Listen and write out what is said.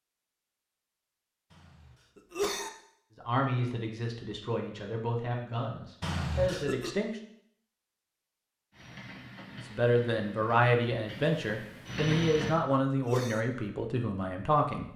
Armies that exist to destroy each other both have guns. As an extinction. It's better than variety and adventure, then he is not one of the ordinary people to whom I am talking.